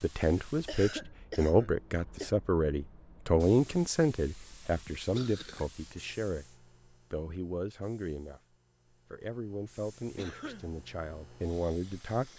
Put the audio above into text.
The tent was pitched, and Ulbrich got the supper ready. Tolling consented, after some difficulty, to share it, though he was hungry enough, for everyone felt an interest in the child, and wanted to talk